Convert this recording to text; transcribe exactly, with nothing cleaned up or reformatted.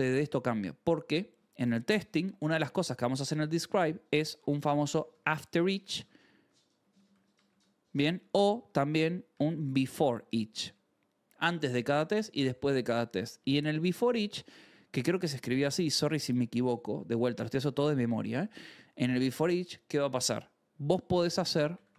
de esto cambie. Porque en el testing, una de las cosas que vamos a hacer en el describe es un famoso after each, bien, o también un before each. Antes de cada test y después de cada test. Y en el before each, que creo que se escribía así, sorry si me equivoco, de vuelta, estoy haciendo todo de memoria, ¿eh? En el before each, ¿qué va a pasar? Vos podés hacer